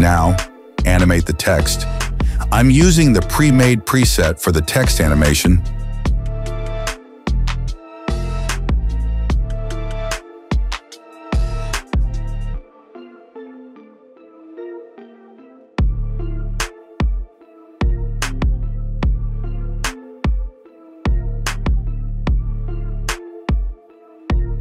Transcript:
Now, animate the text. I'm using the pre-made preset for the text animation.